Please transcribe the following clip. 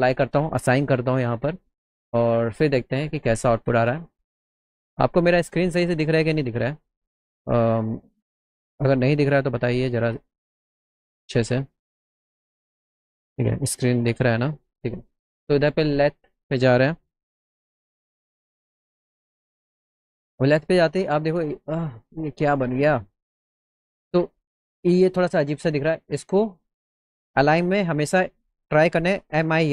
Apply करता हूँ, assign करता हूँ यहाँ पर, और फिर देखते हैं कि कैसा आउटपुट आ रहा है। आपको मेरा स्क्रीन सही से दिख रहा है कि नहीं दिख रहा है? अगर नहीं दिख रहा है तो बताइए ज़रा अच्छे से। ठीक है, स्क्रीन दिख रहा है ना? ठीक है, तो इधर पे लेथ पे जा रहे हैं। और लेथ पे जाते ही आप देखो ये क्या बन गया। तो ये थोड़ा सा अजीब सा दिख रहा है, इसको अलाइन में हमेशा ट्राई करने MI